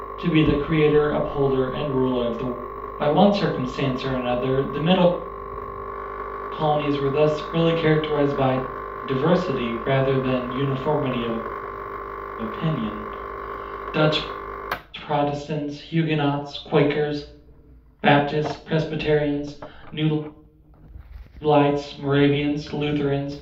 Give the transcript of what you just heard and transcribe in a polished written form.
to be the creator, upholder, and ruler of the by one circumstance or another. The middle colonies were thus really characterized by diversity rather than uniformity of opinion. Dutch Protestants, Huguenots, Quakers, Baptists, Presbyterians, New Lights, Moravians, Lutherans,